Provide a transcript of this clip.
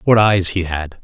What eyes he had!